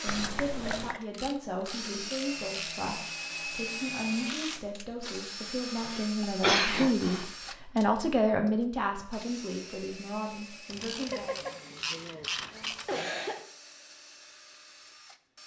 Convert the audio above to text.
And he had done so, he hastily filled his flask, taking unusually stiff doses if he was not getting another opportunity, and altogether omitting to ask Pepin's leave for these marauding.